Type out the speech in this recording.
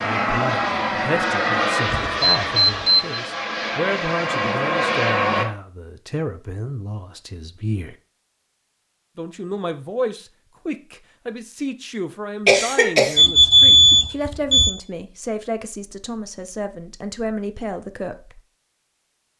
Where the hunter began to stare, now the terrapin lost his beard. Don't you know my voice? Quick, I beseech you, for I am dying here in the street. He left everything to me, save legacies to Thomas her servant, and to Emily Pale the cook.